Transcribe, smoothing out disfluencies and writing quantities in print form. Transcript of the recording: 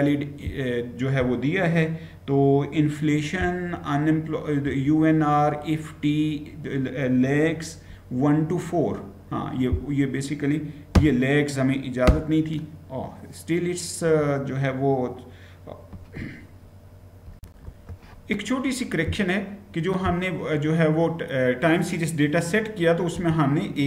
जो है वो दिया है। तो inflation UNR IFT lags 1 to 4, हाँ ये बेसिकली ये लैग्स हमें इजाज़त नहीं थी और स्टिल इट्स जो है वो एक छोटी सी करेक्शन है कि जो हमने जो है वो टाइम सीरीज डेटा सेट किया तो उसमें हमने